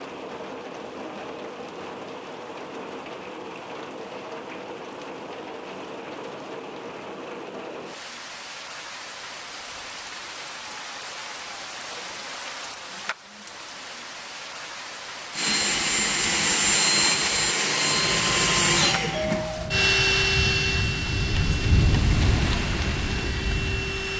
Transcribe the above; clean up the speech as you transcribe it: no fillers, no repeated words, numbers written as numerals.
(no speech)